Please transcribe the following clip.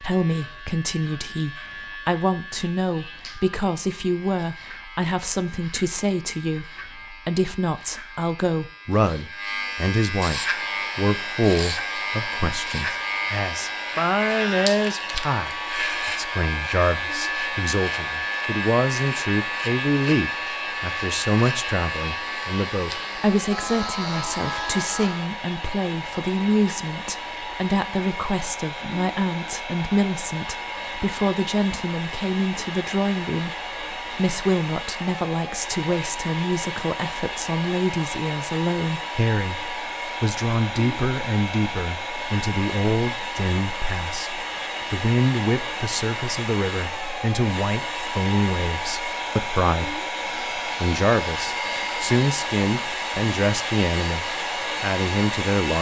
"Tell me," continued he, "I want to know, because if you were, I have something to say to you, and if not, I'll go." Rudd and his wife were full of questions. "As fine as pie!" exclaimed Jarvis exultantly. It was, in truth, a relief after so much traveling in the boat. "I was exerting myself to sing and play for the amusement and at the request of my aunt and Millicent, before the gentlemen came into the drawing-room. Miss Wilmot never likes to waste her musical efforts on ladies' ears alone." Harry was drawn deeper and deeper into the old dim past. The wind whipped the surface of the river into white foamy waves with pride, and Jarvis soon skinned and dressed the animal, adding him to their large